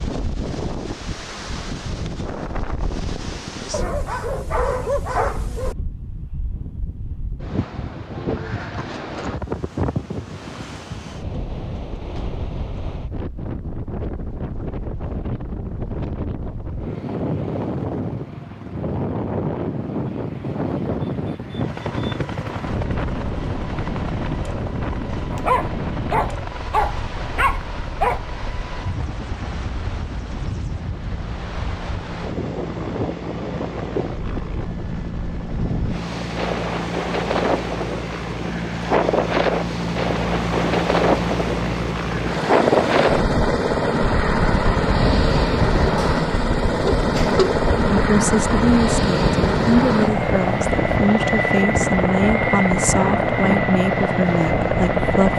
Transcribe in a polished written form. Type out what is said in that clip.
Versus the reinstated under little curls that fringed her face and lay upon the soft white nape of her neck like fluffy